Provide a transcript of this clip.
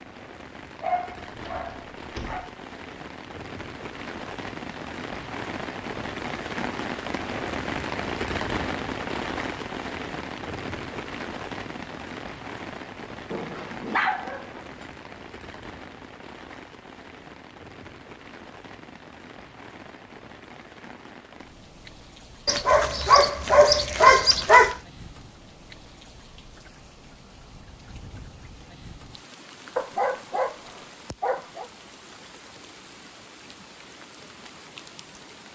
(no speech)